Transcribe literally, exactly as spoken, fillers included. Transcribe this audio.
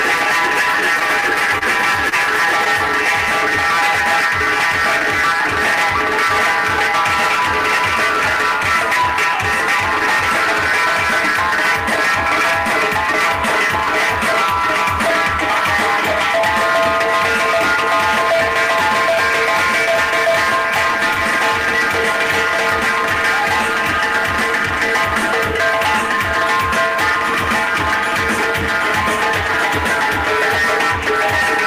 (no speech)